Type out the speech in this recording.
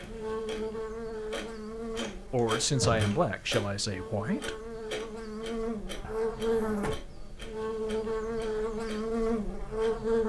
Or, since I am black, shall I say white?